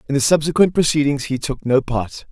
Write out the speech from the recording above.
In the subsequent proceedings he took no part.